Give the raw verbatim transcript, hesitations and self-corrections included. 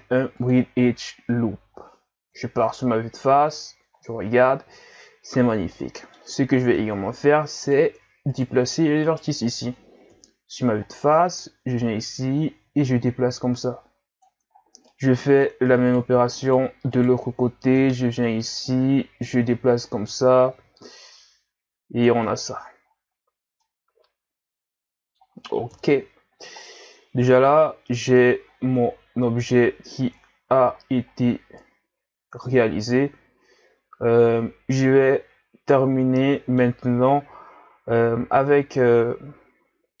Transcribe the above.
un with each loop. Je pars sur ma vue de face, je regarde, c'est magnifique. Ce que je vais également faire, c'est déplacer les vertices ici. Sur ma vue de face, je viens ici et je déplace comme ça. Je fais la même opération de l'autre côté, je viens ici, je déplace comme ça, et on a ça. Ok. Déjà là, j'ai mon objet qui a été réalisé. Euh, je vais terminer maintenant euh, avec euh,